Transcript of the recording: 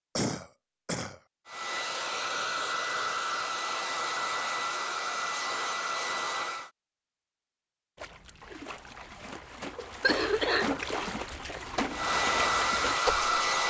(no speech)